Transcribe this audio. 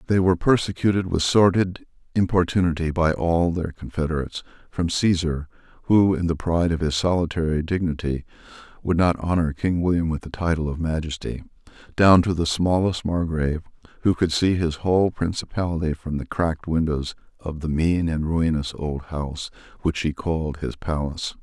They were persecuted with sordid importunity by all their confederates, from Caesar, who, in the pride of his solitary dignity, would not honor King William with the title of Majesty, down to the smallest Margrave, who could see his whole principality from the cracked windows of the mean and ruinous old house, which he called his palace.